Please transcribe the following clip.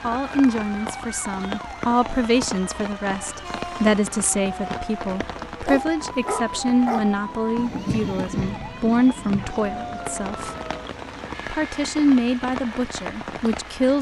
All enjoyments for some, all privations for the rest, that is to say, for the people. Privilege, exception, monopoly, feudalism, born from toil itself. Partition made by the butcher, which kills